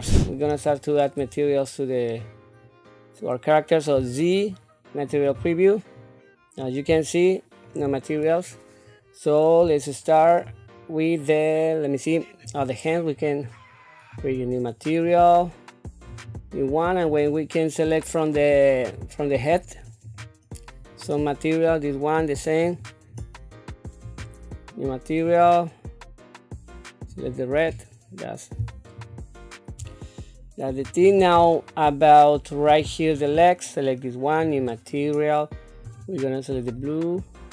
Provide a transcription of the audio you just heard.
we're gonna start to add materials to our character. So Z, material preview. As you can see, the materials. So let's start with the, let me see, the hands. We can create a new material, new one, and when we can select from the head some material, this one the same, new material, select the red. That's the thing. Now about right here, the legs, select this one, new material. We're gonna select the blue,